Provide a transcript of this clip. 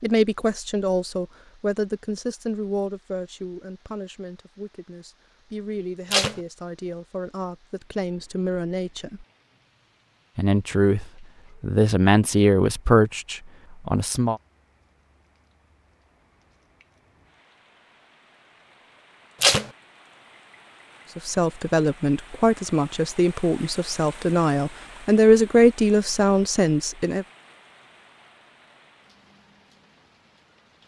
It may be questioned also whether the consistent reward of virtue and punishment of wickedness be really the healthiest ideal for an art that claims to mirror nature. And in truth, this immense ear was perched on a small of self-development quite as much as the importance of self-denial, and there is a great deal of sound sense in